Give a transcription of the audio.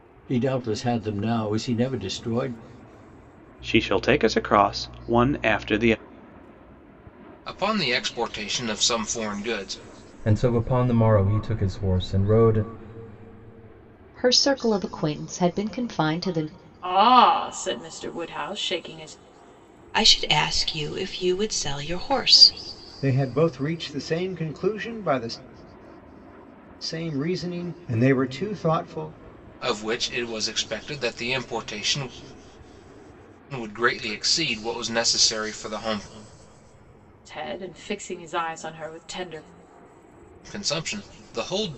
He doubtless had them now, as he never destroyed. She shall take us across, one after the other. Upon the exportation of some foreign goods. And so upon the morrow he took his horse, and rode. Her circle of acquaintance had been confined to the... "Ah," said Mr. Woodhouse, shaking his... "I should ask you if you would sell your horse." They had both reached the same conclusion by the same reasoning, and they were too thoughtful. Of which it was expected that the importation would greatly exceed what was necessary for the home head, and fixing his eyes on her with tender consumption. The whole